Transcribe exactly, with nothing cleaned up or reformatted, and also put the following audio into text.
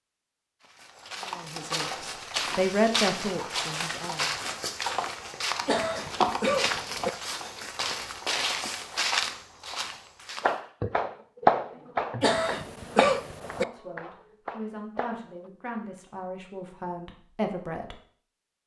They read their thoughts in his eyes. Cotswold, who is undoubtedly the grandest Irish wolfhound ever bred.